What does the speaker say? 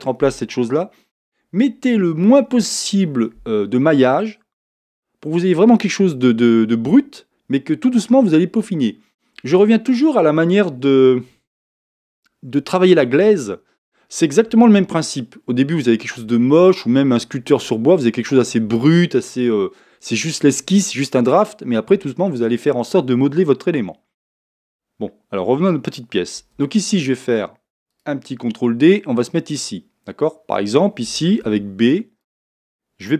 en place cette chose-là. Mettez le moins possible de maillage pour que vous ayez vraiment quelque chose de brut, mais que tout doucement vous allez peaufiner. Je reviens toujours à la manière de travailler la glaise. C'est exactement le même principe. Au début, vous avez quelque chose de moche, ou même un sculpteur sur bois, vous avez quelque chose d'assez brut, c'est juste l'esquisse, c'est juste un draft, mais après, tout doucement, vous allez faire en sorte de modeler votre élément. Bon, alors revenons à notre petite pièce. Donc ici, je vais faire un petit CTRL D, on va se mettre ici. D'accord? Par exemple, ici, avec B, je vais